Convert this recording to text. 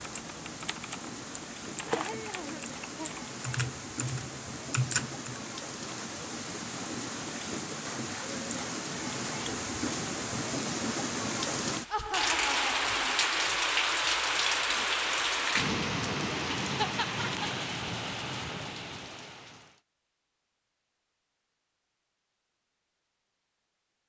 (no speech)